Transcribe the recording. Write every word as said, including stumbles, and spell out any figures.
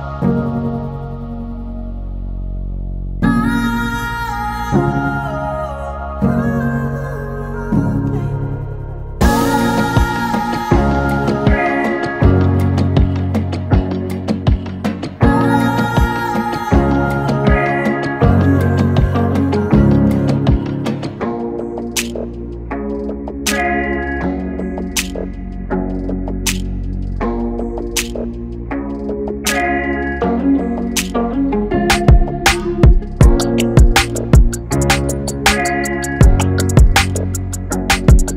(no speech)